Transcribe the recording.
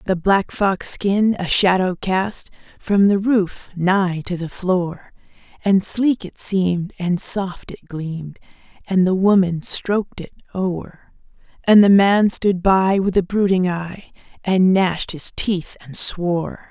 the black fox skin a shadow cast from the roof nigh to the floor, and sleek it seemed, and soft it gleamed, and the woman stroked it o'er. And the man stood by with a brooding eye, and gnashed his teeth and swore.